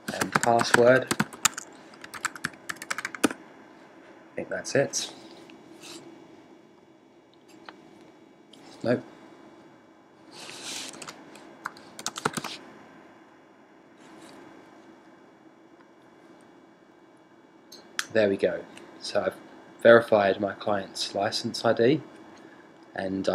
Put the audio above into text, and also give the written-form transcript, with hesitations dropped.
and password. I think that's it. Nope. There we go. So I've verified my client's license ID, and